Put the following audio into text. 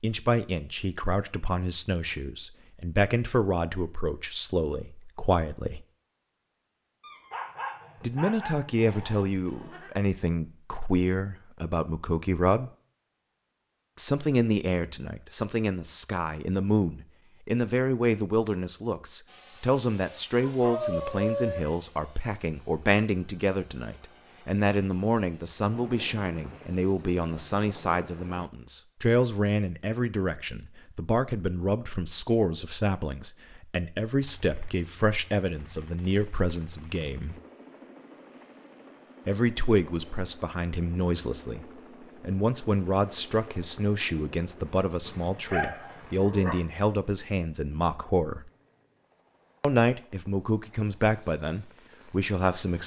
Inch by inch he crouched upon his snowshoes and beckoned for Rod to approach slowly, quietly. "Did Minotaki ever tell you anything queer about Mukoki, Rod? Something in the air tonight, something in the sky, in the moon, in the very way the wilderness looks, tells him that stray wolves in the plains and hills are packing or banding together tonight, and that in the morning the sun will be shining and they will be on the sunny sides of the mountains." Trails ran in every direction. The bark had been rubbed from scores of saplings, and every step gave fresh evidence of the near presence of game. Every twig was pressed behind him noiselessly, and once when Rod struck his snowshoe against the butt of a small tree, the old Indian held up his hands in mock horror. "Tomorrow night, if Mukoki comes back by then, we shall have some